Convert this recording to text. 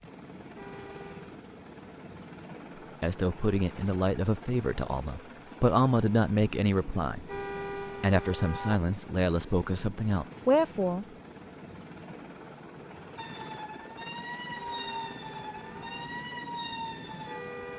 as though putting it in the light of a favor to Alma. But Alma did not make any reply, and after some silence, Layla spoke of something else. Wherefore?